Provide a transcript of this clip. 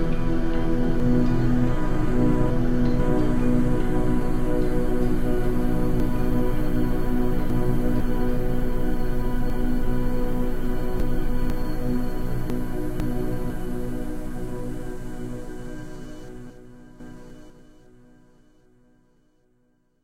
(no speech)